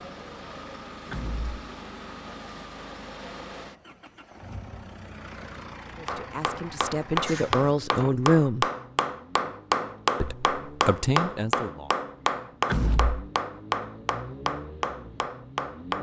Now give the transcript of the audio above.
To ask him to step into the Earl's own room. Obtained as the law.